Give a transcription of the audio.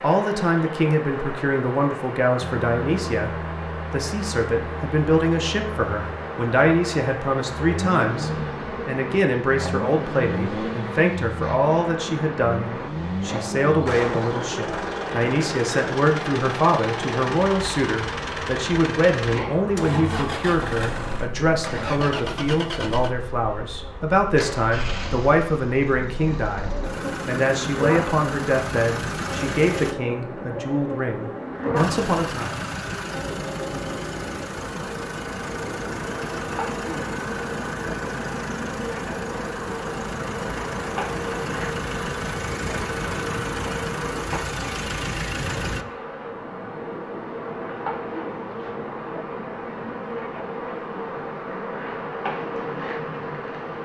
All the time the king had been procuring the wonderful gowns for Dionysia, the sea serpent had been building a ship for her. When Dionysia had promised 3 times, and again embraced her old playmate, and thanked her for all that she had done, she sailed away in the little ship. Dionysia sent word through her father to her royal suitor that she would wed him only when he procured her a dress the color of the fields and all their flowers. About this time, the wife of a neighboring king died, and as she lay upon her deathbed, she gave the king a jeweled ring. Once upon a time,